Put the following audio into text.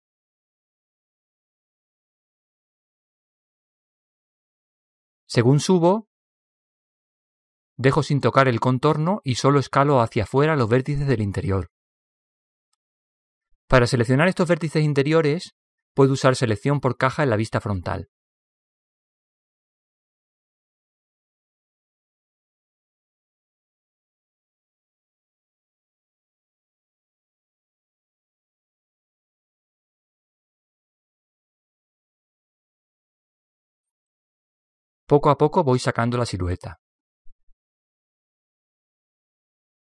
Según subo, dejo sin tocar el contorno y solo escalo hacia afuera los vértices del interior. Para seleccionar estos vértices interiores, puedo usar selección por caja en la vista frontal. Poco a poco voy sacando la silueta.